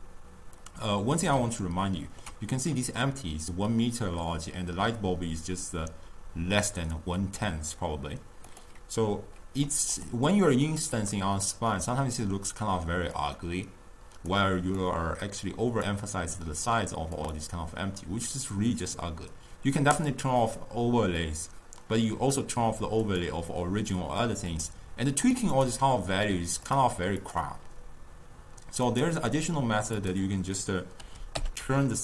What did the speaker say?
One thing I want to remind you, you can see this empty is 1 meter large and the light bulb is just less than 1/10 probably. So it's when you're instancing on spline, sometimes it looks kind of very ugly, where you are actually overemphasizing the size of all this kind of empty, which is really just ugly. You can definitely turn off overlays, but you also turn off the overlay of original or other things, and the tweaking all this kind of value is kind of very crap. So there's additional method that you can just turn the